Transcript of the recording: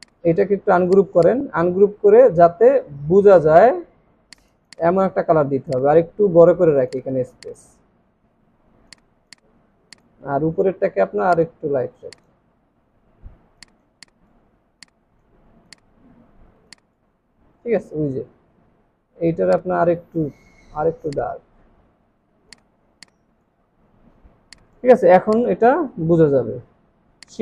এটাকে একটু আনগ্রুপ করেন, আনগ্রুপ করে যাতে বোঝা যায় এমন একটা কালার দিতে হবে। আর একটু বড় করে রাখি এখানে স্পেস, আর উপরেরটাকে আপনার আর একটু লাইট রাখি। ঠিক আছে, ওই যে এইটার আপনার আরেকটু ডার্ক। ঠিক আছে, এখন এটা বোঝা যাবে।